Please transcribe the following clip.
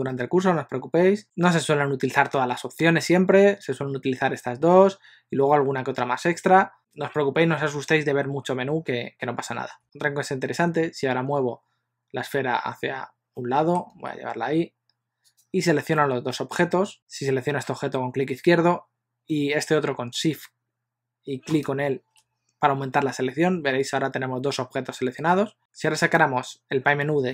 durante el curso, no os preocupéis. No se suelen utilizar todas las opciones siempre, se suelen utilizar estas dos y luego alguna que otra más extra. No os preocupéis, no os asustéis de ver mucho menú, que no pasa nada. Otra cosa interesante, si ahora muevo la esfera hacia un lado, voy a llevarla ahí y selecciono los dos objetos. Si selecciono este objeto con clic izquierdo y este otro con Shift y clic con él para aumentar la selección, veréis ahora tenemos dos objetos seleccionados. Si ahora sacáramos el PyMenu de